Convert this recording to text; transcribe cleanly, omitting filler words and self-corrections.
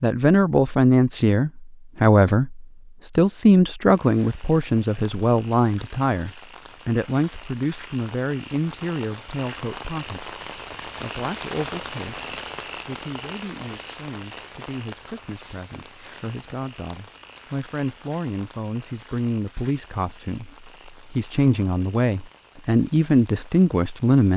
That venerable financier, however, still seemed struggling with portions of his well-lined attire, and at length produced from a very interior tailcoat pocket a black oval case which he radiantly explained to be his Christmas present for his goddaughter. "My friend Florian phones he's bringing the police costume. He's changing on the way." An even distinguished lineman